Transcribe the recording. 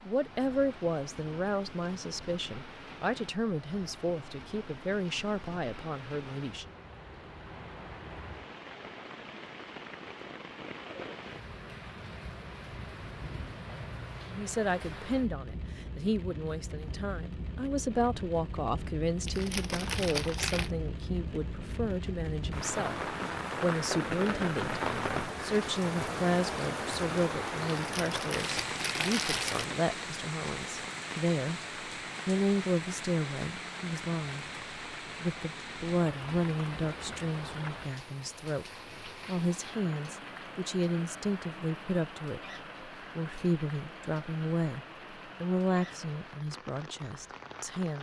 Whatever it was that aroused my suspicion, I determined henceforth to keep a very sharp eye upon her ladyship. He said I could depend on it, that he wouldn't waste any time. I was about to walk off, convinced he had got hold of something he would prefer to manage himself, when the superintendent, searching the Glasgow, Sir Gilbert, and Lady Carstairs, "You took some of that, Mr. Hollins." There, in an angle of the stairway, he was lying, with the blood running in dark streams from his back and his throat, while his hands, which he had instinctively put up to it, were feebly dropping away and relaxing on his broad chest. His hand